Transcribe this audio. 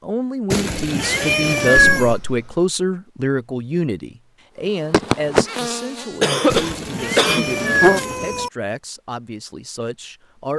Only when the piece could be thus brought to a closer lyrical unity, and as essentially opposed to this unity, extracts, obviously such, are